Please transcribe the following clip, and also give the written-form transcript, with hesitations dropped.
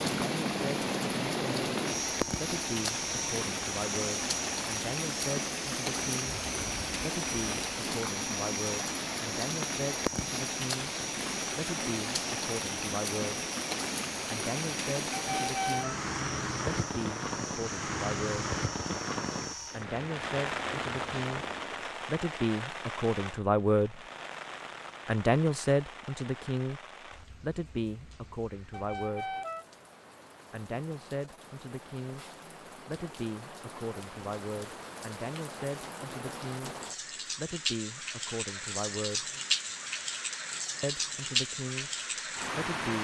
Let it be according to thy word. And Daniel said unto the king, Let it be according to thy word. And Daniel said unto the king, Let it be according to thy word. And Daniel said unto the king, Let it be according to thy word. And Daniel said unto the king, Let it be according to thy word. And Daniel said unto the king, Let it be according to thy word. And Daniel said unto the king, Let it be according to thy word. And Daniel said unto the king, Let it be according to thy word. Said unto the king, Let it be